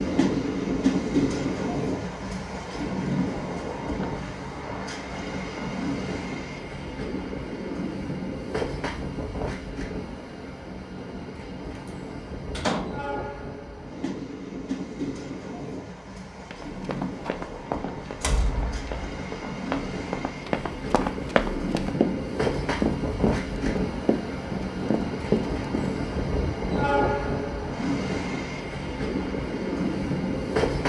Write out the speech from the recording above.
(no speech)